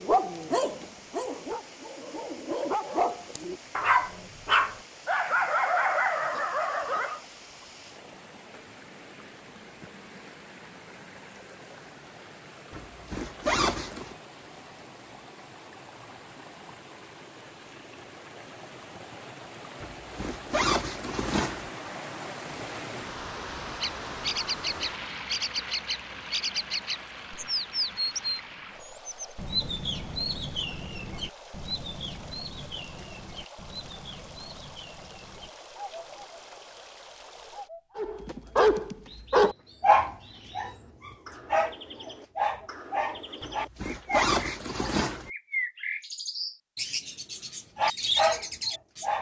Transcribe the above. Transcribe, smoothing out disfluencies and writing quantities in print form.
(no speech)